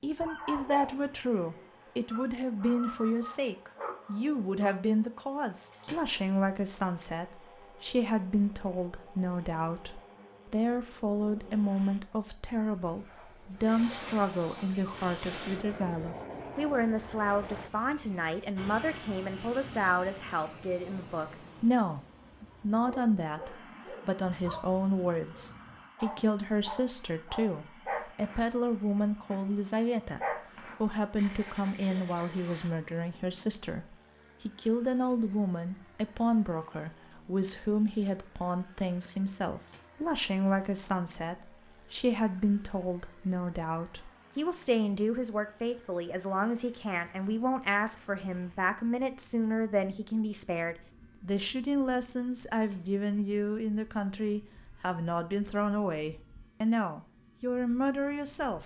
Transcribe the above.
Even if that were true, it would have been for your sake. You would have been the cause. Blushing like a sunset, she had been told, no doubt. There followed a moment of terrible, dumb struggle in the heart of Svidrigailov. We were in the Slough of Despond tonight, and Mother came and pulled us out as Help did in the book. No, not on that, but on his own words. He killed her sister, too, a peddler woman called Lizaveta, who happened to come in while he was murdering her sister. He killed an old woman, a pawnbroker, with whom he had pawned things himself. Blushing like a sunset, she had been told, no doubt. He will stay and do his work faithfully as long as he can, and we won't ask for him back a minute sooner than he can be spared. The shooting lessons I've given you in the country have not been thrown away. And no, you're a murderer yourself.